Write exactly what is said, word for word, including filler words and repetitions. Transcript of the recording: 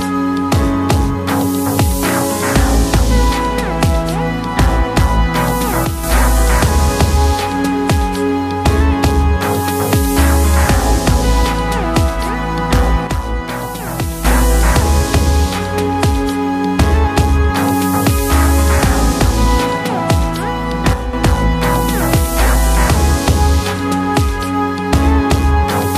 (no speech)